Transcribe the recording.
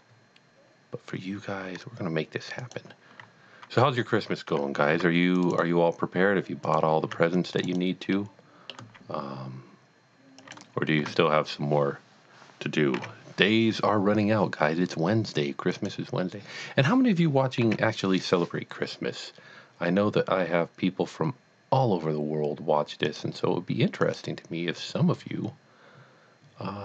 But for you guys, we're going to make this happen. So how's your Christmas going, guys? Are you all prepared? Have you bought all the presents that you need to? Or do you still have some more to do? Days are running out, guys. It's Wednesday. Christmas is Wednesday. And how many of you watching actually celebrate Christmas? I know that I have people from all over the world watch this, and so it would be interesting to me if some of you